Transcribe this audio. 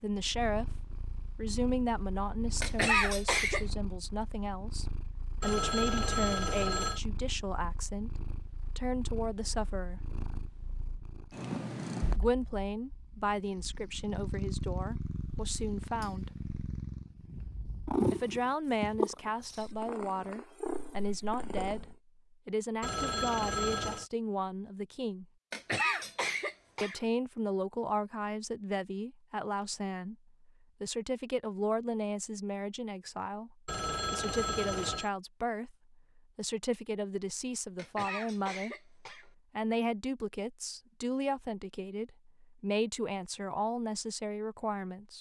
Then the sheriff, resuming that monotonous tone of voice which resembles nothing else, and which may be termed a judicial accent, turned toward the sufferer. Gwynplaine, by the inscription over his door, was soon found. If a drowned man is cast up by the water, and is not dead, it is an act of God readjusting one of the king. Obtained from the local archives at Vevey, at Lausanne, the certificate of Lord Linnaeus's marriage in exile, the certificate of his child's birth, the certificate of the decease of the father and mother, and they had duplicates, duly authenticated, made to answer all necessary requirements.